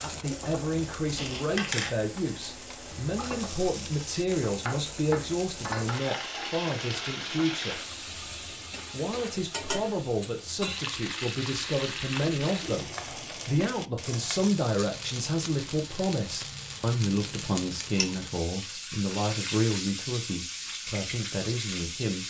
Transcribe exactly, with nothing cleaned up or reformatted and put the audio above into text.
At the ever-increasing rate of their use, many important materials must be exhausted in the not far distant future. While it is probable that substitutes will be discovered for many of them, the outlook in some directions has little promise. One who looked upon the skin at all in the light of real utility, but I think that is near him,